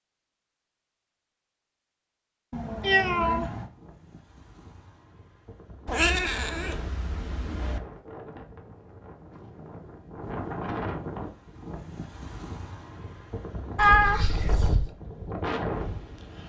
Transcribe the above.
Meow. Ah.